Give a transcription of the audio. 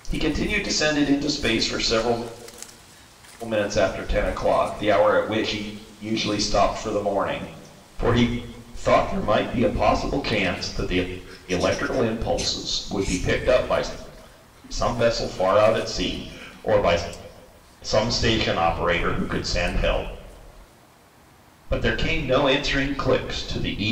He continued descended into space for several minutes after 10 o'clock, the hour at which he usually stopped for the morning, for he thought there might be a possible chance that the electrical impulses would be picked up by some vessel far out at sea, or by some station operator who could send help. But there came no answering clicks to the